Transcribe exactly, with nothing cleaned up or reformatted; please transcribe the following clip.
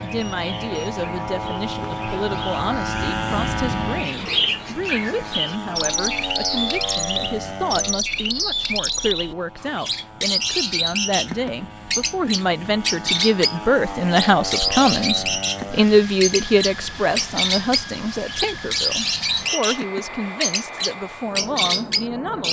Dim ideas of a definition of political honesty crossed his brain, bringing with him, however, a conviction that his thought must be much more clearly worked out than it could be on that day, before he might venture to give it birth in the House of Commons, in the view that he had expressed on the hustings at Tankerville; for he was convinced that before long the anomaly